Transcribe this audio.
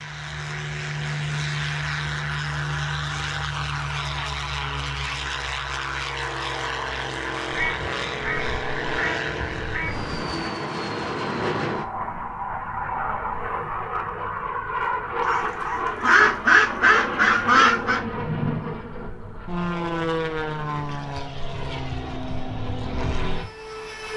(no speech)